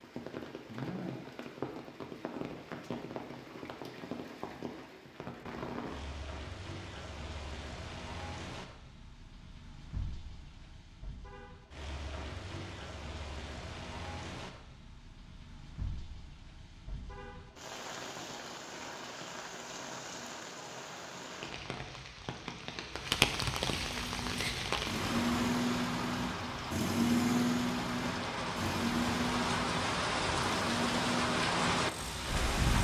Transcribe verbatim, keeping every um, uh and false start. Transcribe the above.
(no speech)